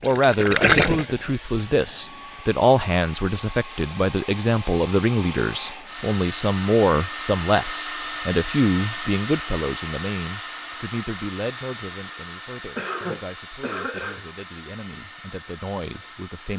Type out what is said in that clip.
Or rather, I suppose the truth was this, that all hands were disaffected by the example of the ringleaders, only some more, some less, and a few, being good fellows in the main, could neither be led nor driven any further, so that I supposed that he was a deadly enemy, and that the noise was the famous